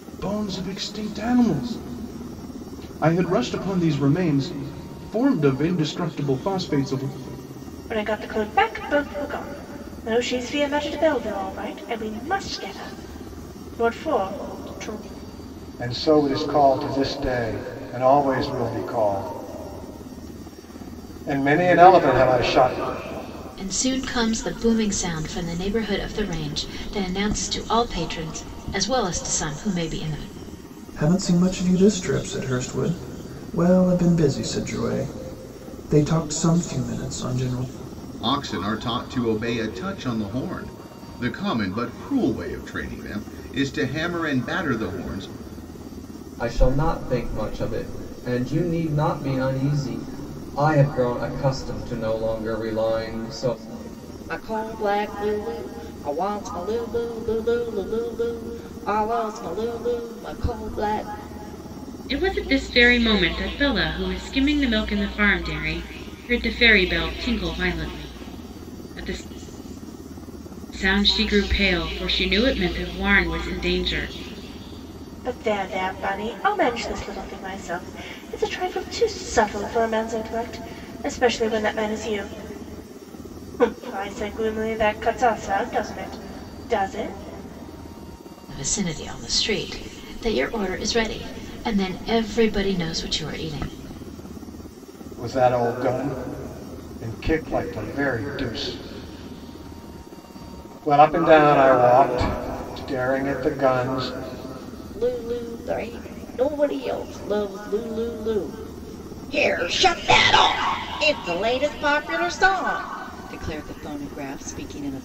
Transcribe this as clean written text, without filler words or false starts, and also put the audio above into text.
Bones of extinct animals. I had rushed upon these remains, formed of indestructible phosphates of... When I got the code back, both were gone. No, she's via Matter to Belleville, all right, and we must get her. What for? Trouble. And so it is called to this day, and always will be called. And many an elephant have I shot. And soon comes the booming sound from the neighborhood of the range that announces to all patrons, as well as to some who may be imminent. Haven't seen much of you this trip, said Hurstwood. Well, I've been busy, said Drouet. They talked some few minutes on General. Oxen are taught to obey a touch on the horn. The common but cruel way of training them is to hammer and batter the horns. I shall not think much of it, and you need not be uneasy. I have grown accustomed to no longer relying so... A coal black Lulu, I want my Lulu, I lost my Lulu, my coal black... It was at this very moment that Bella, who was skimming the milk in the farm dairy, heard the fairy bell tinkle violently. At the sound she grew pale, for she knew it meant that Warren was in danger. But there, Bunny, I'll manage this little thing myself. It's a trifle too subtle for a man's intellect, especially when that man is you. I said gloomily, that cuts us out, doesn't it? Does it? The vicinity on the street, that your order is ready, and then everybody knows what you are eating. Was that old gun? And kicked like the very deuce. Well, up and down I walked, staring at the guns. Lulu, there ain't nobody else loves Lulu. Here, shut that off! It's the latest popular song, declared the phonograph, speaking in a